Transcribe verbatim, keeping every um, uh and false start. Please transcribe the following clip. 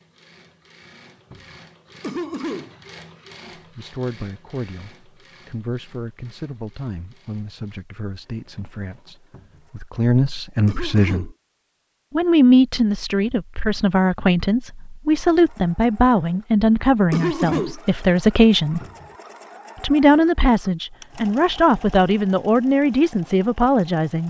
Restored by a cordial, conversed for a considerable time on the subject of her estates in France, with clearness and precision. When we meet in the street a person of our acquaintance, we salute them by bowing and uncovering ourselves, if there is occasion. Put me down in the passage, and rushed off without even the ordinary decency of apologizing.